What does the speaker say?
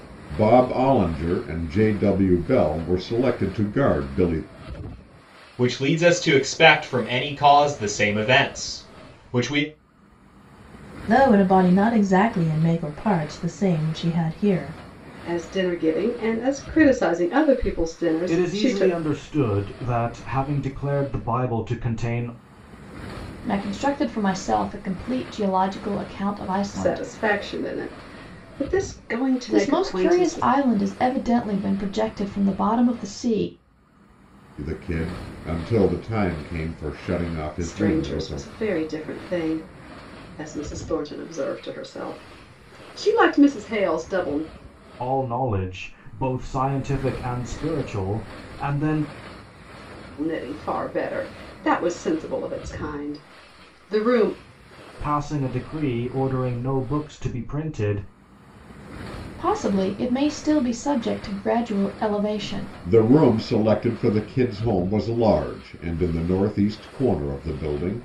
Bob Ollinger and J.W. Bell were selected to guard Billy. Which leads us to expect from any cause the same events, which we... Though in a body not exactly in make or parts the same which he had here. As dinner giving and as criticizing other people's dinners, it is easily understood that, having declared the Bible to contain... And I constructed for myself a complete geological account of Iceland. Satisfaction in it. But this going to this most curious island has evidently been projected from the bottom of the sea. The kid, until the time came for shutting off his strangers was a very different thing, as Mrs. Thornton observed to herself. She liked Mrs. Hale's double... all knowledge, both scientific and spiritual, and then... knitting far better. That was sensible of its kind. The room... passing a decree ordering no books to be printed... Possibly, it may still be subject to gradual elevation. The room selected for the kids' home was large, and in the northeast corner of the building,